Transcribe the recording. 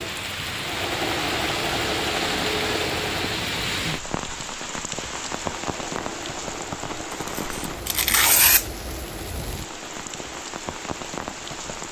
(no speech)